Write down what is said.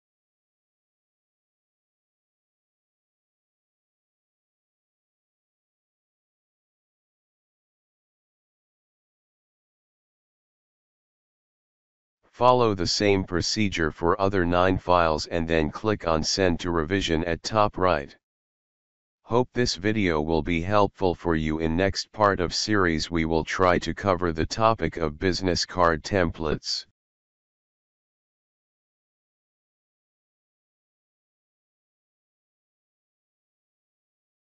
Follow the same procedure for other 9 files and then click on Send to Revision at top right. Hope this video will be helpful for you. In next part of series we will try to cover the topic of business card templates.